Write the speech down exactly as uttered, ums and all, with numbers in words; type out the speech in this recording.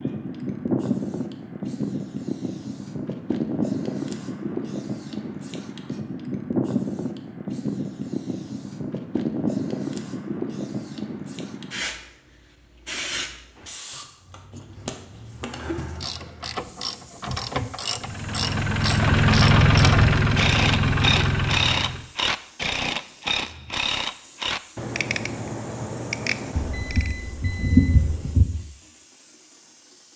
(no speech)